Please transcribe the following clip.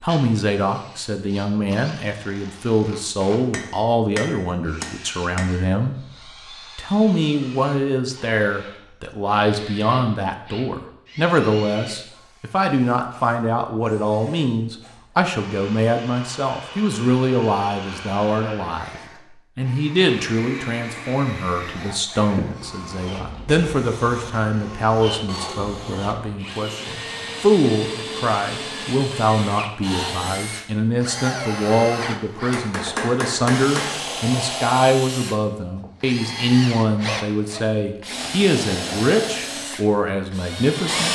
"Tell me, Zadok," said the young man, after he had filled his soul with all the other wonders that surrounded him, "tell me what is there that lies beyond that door. Nevertheless, if I do not find out what it all means, I shall go mad myself." He was really alive as thou art alive. "And he did truly transform her to the stone," said Zadok. Then for the first time the talisman spoke without being questioned. "Fool," it cried, "wilt thou not be advised?" In an instant the walls of the prison split asunder, and the sky was above them. Gaze anyone, they would say, "He is as rich or as magnificent